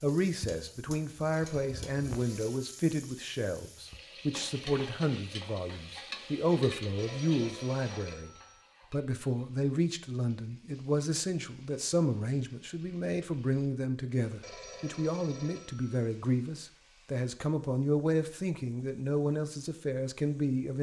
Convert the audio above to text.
A recess between fireplace and window was fitted with shelves, which supported hundreds of volumes, the overflow of Yule's library. But before they reached London, it was essential that some arrangement should be made for bringing them together, which we all admit to be very grievous. There has come upon you a way of thinking that no one else's affairs can be of